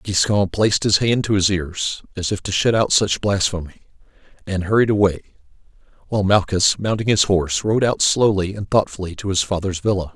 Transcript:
Giscon placed his hand to his ears, as if to shut out such blasphemy, and hurried away, while Malchus, mounting his horse, rode out slowly and thoughtfully to his father's villa.